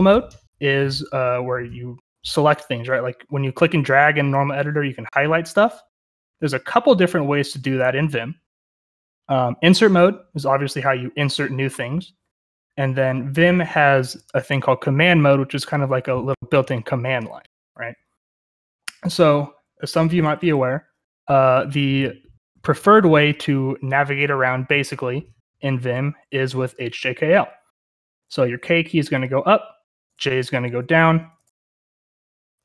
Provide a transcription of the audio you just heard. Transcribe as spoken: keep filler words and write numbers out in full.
mode is uh, where you select things, right? Like when you click and drag in normal editor, you can highlight stuff. There's a couple different ways to do that in Vim. Um, insert mode is obviously how you insert new things. And then Vim has a thing called command mode, which is kind of like a little built-in command line, right? So as some of you might be aware, uh, the preferred way to navigate around basically in Vim is with H J K L. So your K key is going to go up, J is going to go down,